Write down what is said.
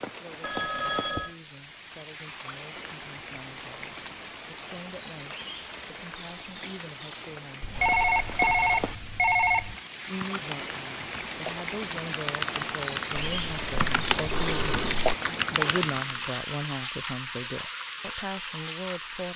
Later chapters are confusing, settled into most intense melancholy. Explained at night, the compassion even of her cruel master. We need not add that had those young girls been sold for mere house servants or for nobility, they would not have brought one half as home as they did. What passed from the world's portal